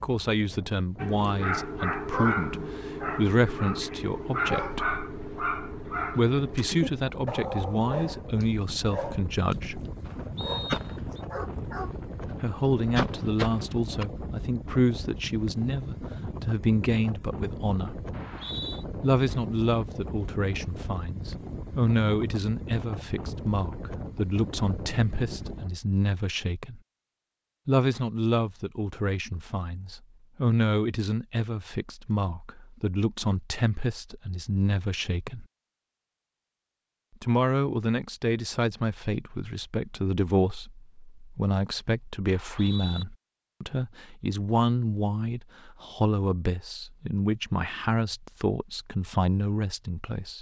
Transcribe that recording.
Of course, I use the term wise and prudent with reference to your object. Whether the pursuit of that object is wise, only yourself can judge. Her holding out to the last also, I think, proves that she was never to have been gained but with honour. Love is not love that alteration finds. Oh no, it is an ever-fixed mark that looks on tempest and is never shaken. Love is not love that alteration finds. Oh no, it is an ever-fixed mark that looks on tempest and is never shaken. Tomorrow or the next day decides my fate with respect to the divorce, when I expect to be a free man. Her is one wide, hollow abyss in which my harassed thoughts can find no resting place.